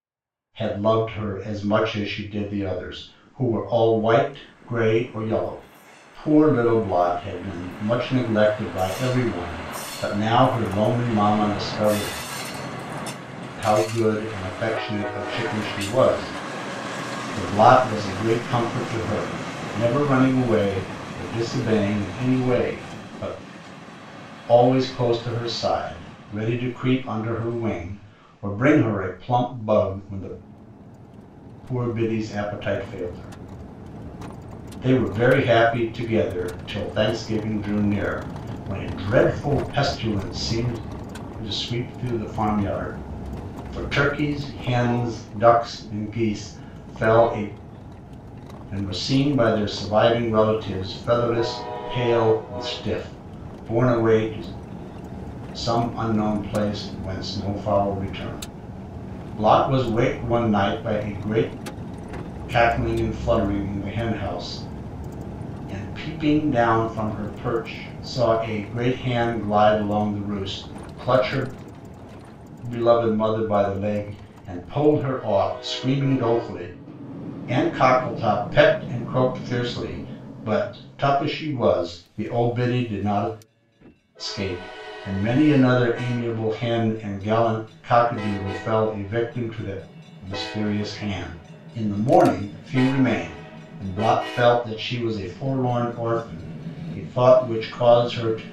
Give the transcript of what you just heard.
had loved her as much as she did the others, who were all white, gray, or yellow. Poor little Blot had been much neglected by everyone, but now her lonely mama discovered how good and affectionate a chicken she was. The Blot was a great comfort to her, never running away or disobeying in any way, but always close to her side, ready to creep under her wing, or bring her a plump bug when the poor Biddy's appetite failed her. They were very happy together till Thanksgiving drew near, when a dreadful pestilence seemed to sweep through the farmyard. For turkeys, hens, ducks, and geese fell and were seen by their surviving relatives featherless, pale, and stiff, borne away to some unknown place whence no fowl returned. Blot was waked one night by a great cackling and fluttering in the hen house, and peeping down from her perch, saw a great hand glide along the roost, clutch her beloved mother by the leg, and pulled her off, screaming dolefully. Aunt Cockletop pecked and croaked fiercely, but tough as she was, the old Biddy did not escape, and many another amiable hen and gallant cockadoodle fell a victim to the mysterious hand. In the morning, few remained, and Blot felt that she was a forlorn orphan, a thought which caused her to